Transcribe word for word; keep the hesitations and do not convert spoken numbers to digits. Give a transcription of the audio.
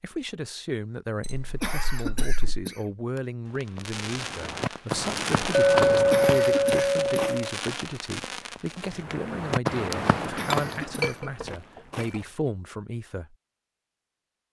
If we should assume that there are infinitesimal vortices or whirling rings in the ether of such rapidity as to predict different degrees of rigidity, we can get a glimmering idea of how an atom of matter may be formed from ether.